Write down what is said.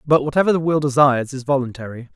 But whatever the will desires is voluntary.